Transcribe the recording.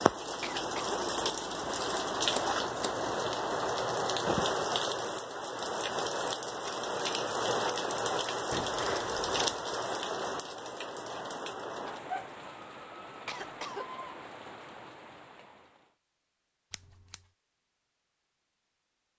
(no speech)